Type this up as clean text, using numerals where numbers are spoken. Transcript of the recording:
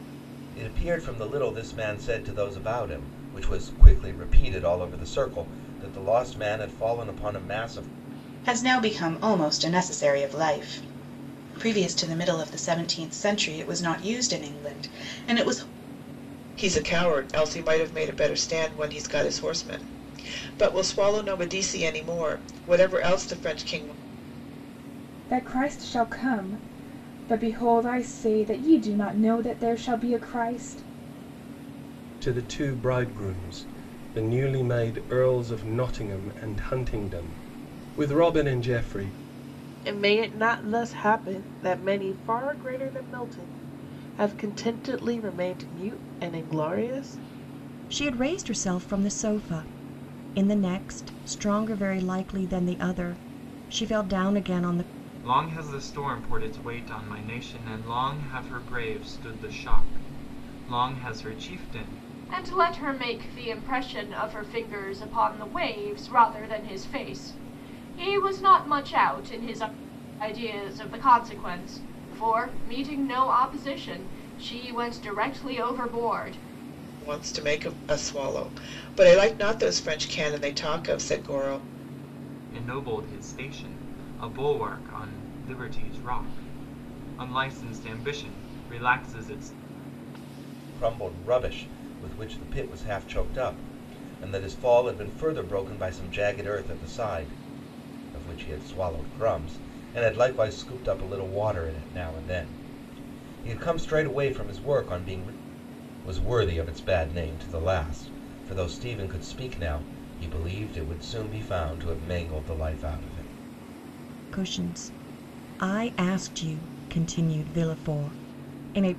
It appeared from the little this man said to those about him, which was quickly repeated all over the circle, that the lost man had fallen upon a mass of has now become almost a necessary of life. Previous to the middle of the 17th century it was not used in England, and it was He's a coward, else he might have made a better stand when he's got his horsemen. But we'll swallow no Medici any more, whatever else the French king that Christ shall come. But behold, I say that ye do not know that there shall be a Christ. To the two bridegrooms, the newly made Earls of Nottingham and Huntingdon, with Robin and Geoffrey. And may it not thus happen that many far greater than Milton have contentedly remained mute and inglorious? She had raised herself from the sofa. In the next, stronger very likely than the other, she fell down again on the Long has the storm poured its weight on my nation, and long have her graves stood the shock. Long has her chieftain. And let her make the impression of her fingers upon the waves rather than his face. He was not much out in his ideas of the consequence, for, meeting no opposition, she went directly overboard. Wants to make a swallow. But I like not those French cannon they talk of, said Goro. Ennobled his station, a bulwark on liberty's rock. Unlicensed ambition relaxes its crumbled rubbish with which the pit was half choked up, and that his fall had been further broken by some jagged earth at the side, of which he had swallowed crumbs, and had likewise scooped up a little water in it now and then. He had come straight away from his work on being was worthy of its bad name to the last, for though Stephen could speak now, he believed it would soon be found to have mangled the life out of him. Cushions. I asked you, continued Villefort, in a